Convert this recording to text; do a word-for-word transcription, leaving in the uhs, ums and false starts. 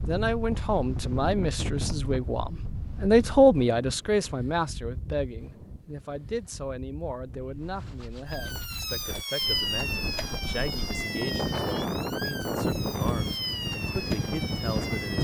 Then I went home to my mistress's wigwam, and they told me I disgraced my master with begging, and if I did so any more, they would knock me in the head. Expected effect of the magnet. Shaggy disengaged himself from the queen's encircling arms, and quickly hid the talisman in his